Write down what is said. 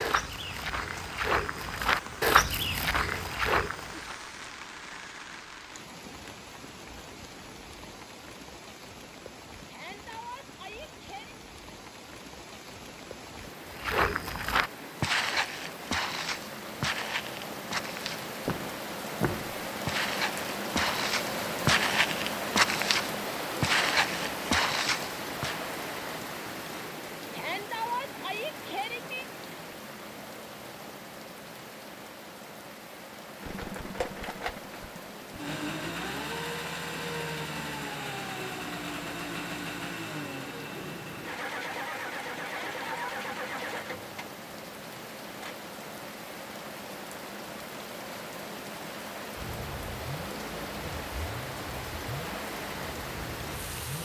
(no speech)